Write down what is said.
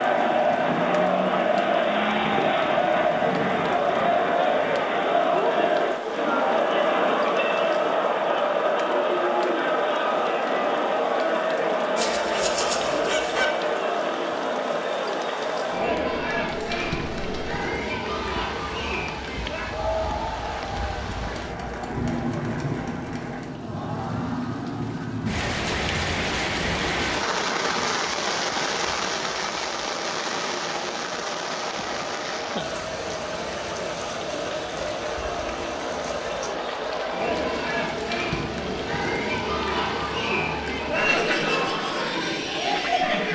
(no speech)